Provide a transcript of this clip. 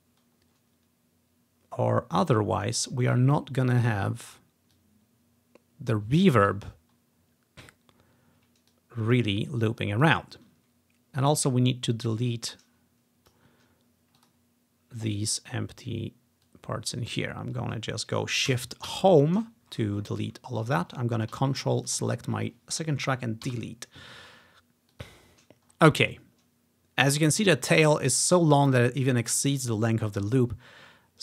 or otherwise we are not gonna have the reverb really looping around. And also we need to delete these empty parts in here. I'm gonna just go Shift Home to delete all of that. I'm gonna Control select my second track and delete. Okay, as you can see, the tail is so long that it even exceeds the length of the loop.